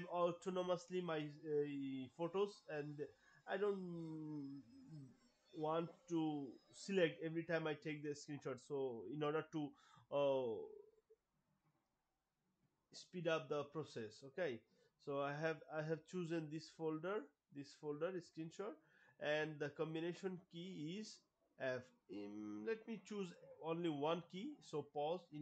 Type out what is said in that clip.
autonomously my photos, and I don't want to select every time I take the screenshot. So in order to speed up the process, okay, so I have chosen this folder screenshot, and the combination key is F. Let me choose only one key, so pause.